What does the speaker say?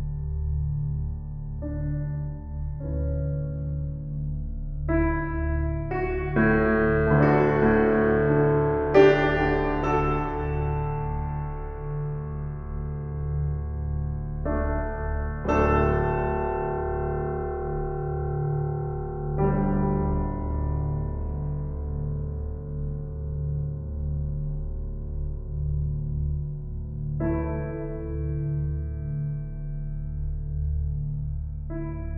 (no speech)